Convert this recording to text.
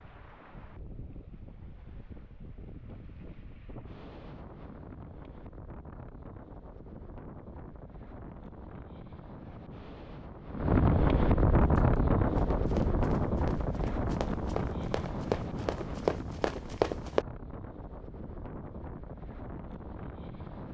(no speech)